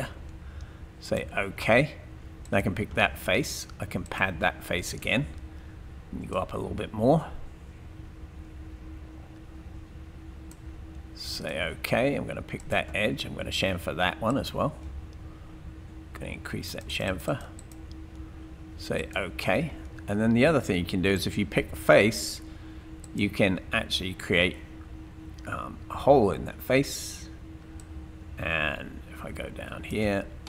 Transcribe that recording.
Say OK. Now I can pick that face. I can pad that face again. Let me go up a little bit more. Say OK. I'm going to pick that edge. I'm going to chamfer that one as well. Going to increase that chamfer. Say OK. And then the other thing you can do is if you pick a face, you can actually create a hole in that face. And if I go down here,